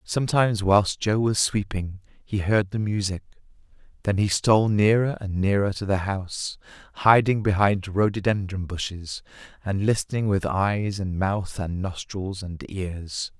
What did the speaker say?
Sometimes whilst Joe was sweeping, he heard the music. Then he stole nearer and nearer to the house, hiding behind rhododendron bushes, and listening with eyes and mouth and nostrils and ears.